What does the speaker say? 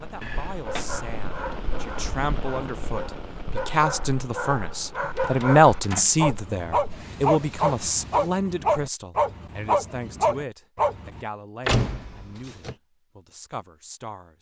Let that vile sand, which you trample underfoot, be cast into the furnace. Let it melt and seethe there. It will become a splendid crystal, and it is thanks to it that Galileo and Newton will discover stars.